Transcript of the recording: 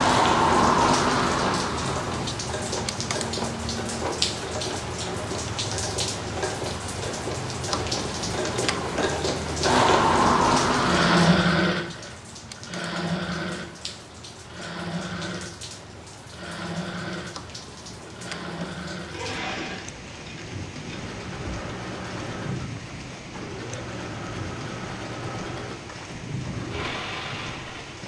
(no speech)